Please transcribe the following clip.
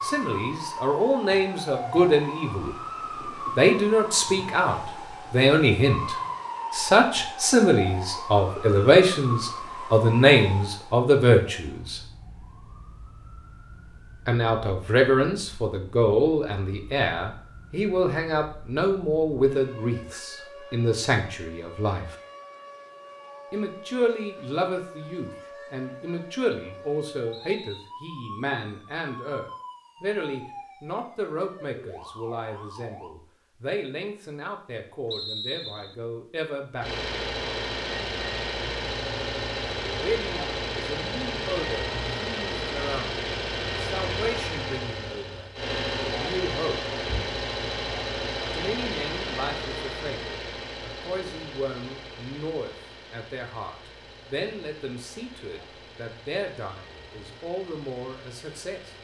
Similes are all names of good and evil. They do not speak out, they only hint. Such similes of elevations are the names of the virtues. And out of reverence for the goal and the heir, he will hang up no more withered wreaths in the sanctuary of life. Immaturely loveth the youth, and immaturely also hateth he man and earth. Verily, not the rope makers will I resemble. They lengthen out their cord and thereby go ever backward. Ready is a new odor fused around, salvation bringing odor, a new hope. To many men life is a fable, a poisoned worm gnaweth at their heart. Then let them see to it that their dying is all the more a success.